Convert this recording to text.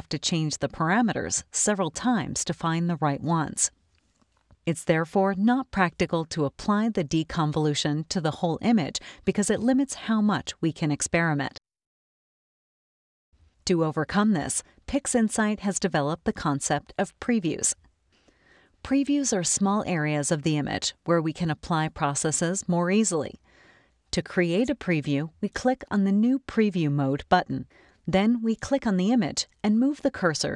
to change the parameters several times to find the right ones. It's therefore not practical to apply the deconvolution to the whole image because it limits how much we can experiment. To overcome this, PixInsight has developed the concept of previews. Previews are small areas of the image where we can apply processes more easily. To create a preview, we click on the New Preview Mode button. Then we click on the image and move the cursor